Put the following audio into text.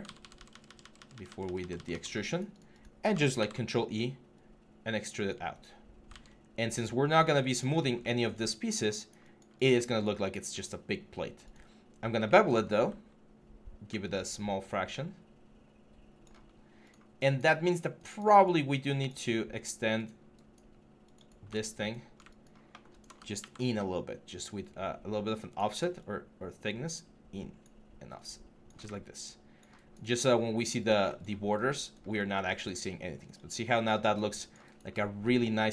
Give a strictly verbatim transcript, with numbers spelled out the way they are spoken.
before we did the extrusion, and just like Control E and extrude it out. And since we're not going to be smoothing any of these pieces, it is going to look like it's just a big plate. I'm going to bevel it though, give it a small fraction. And that means that probably we do need to extend this thing just in a little bit, just with uh, a little bit of an offset or, or thickness, in and offset, just like this. Just so uh, when we see the, the borders, we are not actually seeing anything. But see how now that looks like a really nice